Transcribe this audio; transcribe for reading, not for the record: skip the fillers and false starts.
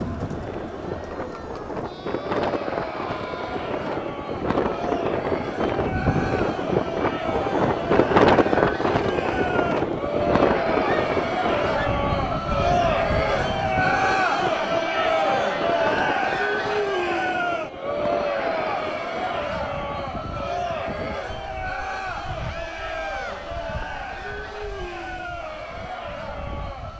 (no speech)